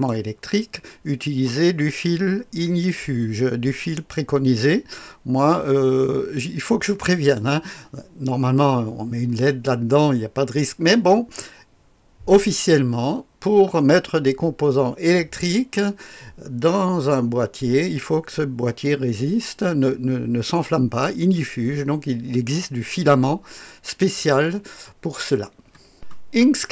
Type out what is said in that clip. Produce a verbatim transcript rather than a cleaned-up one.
électrique, utiliser du fil ignifuge, du fil préconisé. Moi, euh, il faut que je vous prévienne, hein. Normalement, on met une L E D là-dedans, il n'y a pas de risque. Mais bon, officiellement, pour mettre des composants électriques dans un boîtier, il faut que ce boîtier résiste, ne, ne, ne s'enflamme pas, ignifuge. Donc il existe du filament spécial pour cela. Inkscape